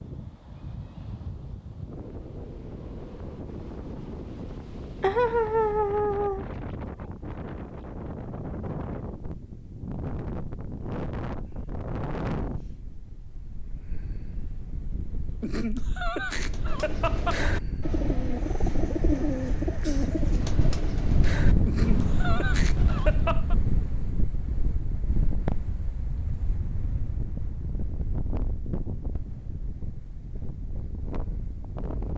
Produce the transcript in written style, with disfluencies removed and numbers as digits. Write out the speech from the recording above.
(no speech)